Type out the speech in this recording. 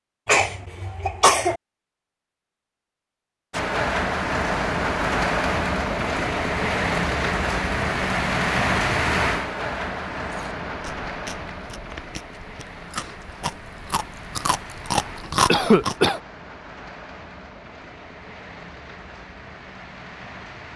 (no speech)